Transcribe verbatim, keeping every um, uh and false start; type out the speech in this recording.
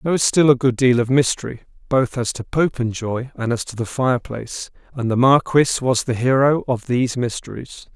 There is still a good deal of mystery, both as to Popenjoy and as to the fireplace, and the Marquis was the hero of these mysteries.